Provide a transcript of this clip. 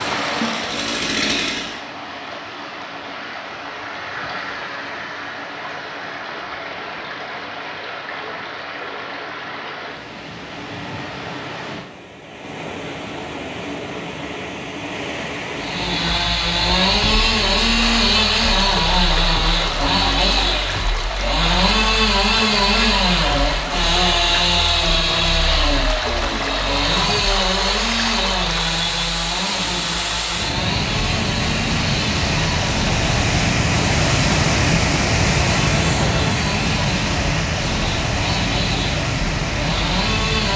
(no speech)